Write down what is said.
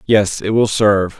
Yes, it will serve.